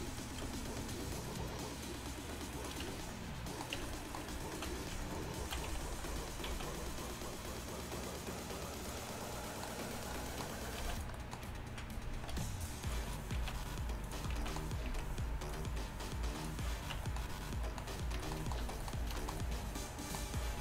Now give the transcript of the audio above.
(no speech)